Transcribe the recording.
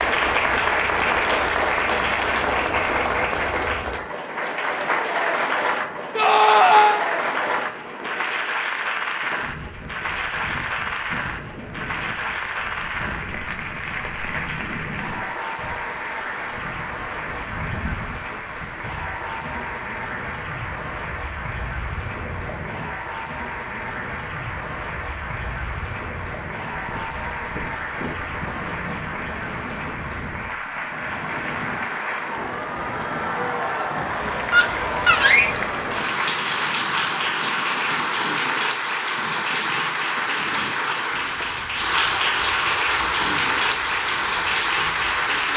(no speech)